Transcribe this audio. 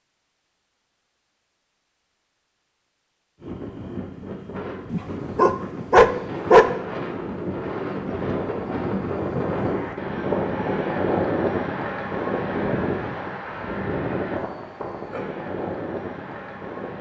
(no speech)